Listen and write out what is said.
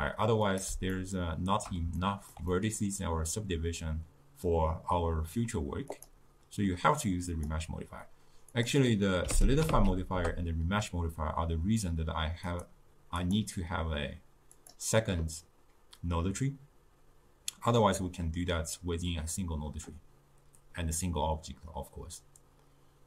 Otherwise, there's not enough vertices or subdivision for our future work. So you have to use the remesh modifier. Actually, the solidify modifier and the remesh modifier are the reason that I need to have a second node tree. Otherwise, we can do that within a single node tree and a single object, of course.